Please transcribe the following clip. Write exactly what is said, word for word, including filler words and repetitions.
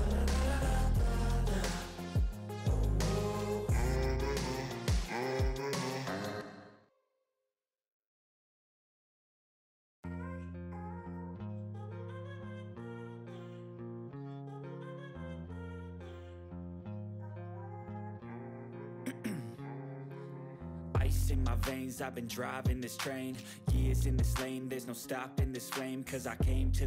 In my veins, I've been driving this train, years in this lane, there's no stopping this flame, cause I came to